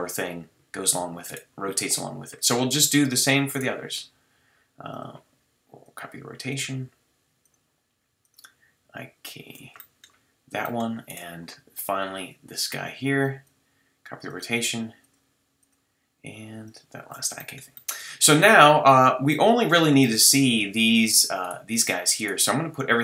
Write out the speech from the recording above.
thing goes along with it, rotates along with it. So we'll just do the same for the others. We'll copy the rotation. Okay, that one, and finally this guy here. Copy the rotation, and that last IK thing. So now we only really need to see these guys here. So I'm going to put everything